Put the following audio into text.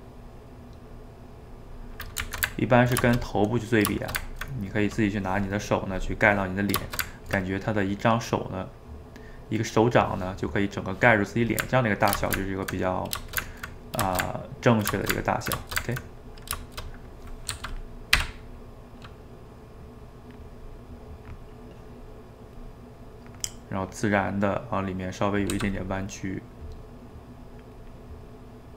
一般是跟头部去对比啊，你可以自己去拿你的手呢去盖到你的脸，感觉它的一张手呢，一个手掌呢就可以整个盖住自己脸，这样的一个大小就是一个比较正确的一个大小。OK。然后自然的往里面稍微有一点点弯曲。